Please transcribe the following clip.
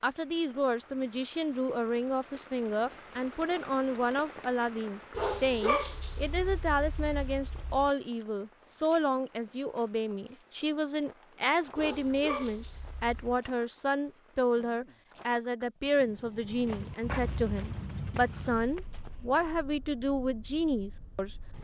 After these words, the magician drew a ring off his finger and put it on one of Aladdin's, saying, "It is a talisman against all evil, so long as you obey me." She was in as great amazement at what her son told her as at the appearance of the genie, and said to him, "But, son, what have we to do with genies?